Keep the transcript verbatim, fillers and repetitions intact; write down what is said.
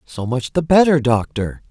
So much the better, Doctor.